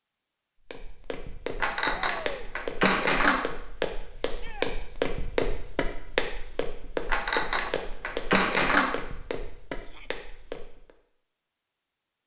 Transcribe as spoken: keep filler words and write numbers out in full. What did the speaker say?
(no speech)